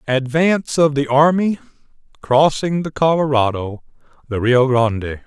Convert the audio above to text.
Advance of the Army, crossing the Colorado, the Rio Grande.